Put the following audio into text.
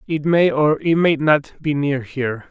It may or it may not be near here.